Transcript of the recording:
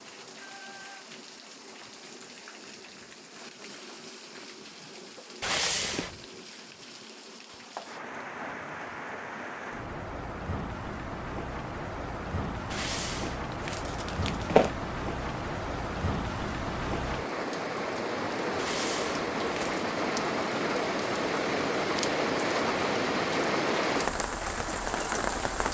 (no speech)